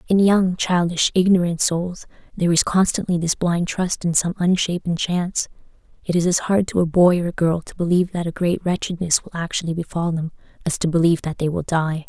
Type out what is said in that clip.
In young, childish, ignorant souls, there is constantly this blind trust in some unshapen chance. It is as hard to a boy or a girl to believe that a great wretchedness will actually befall them as to believe that they will die.